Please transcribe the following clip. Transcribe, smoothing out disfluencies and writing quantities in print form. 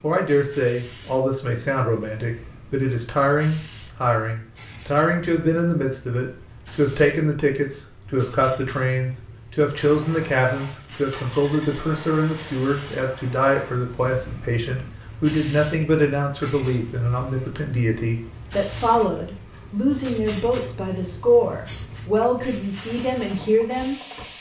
For I dare say all this may sound romantic, but it is tiring to have been in the midst of it, to have taken the tickets, to have cut the trains, to have chosen the cabins, to have consulted the purser and the steward as to diet for the quiescent patient, who did nothing but announce her belief in an omnipotent deity. That followed, losing their boats by the score. Well could we see them and hear them,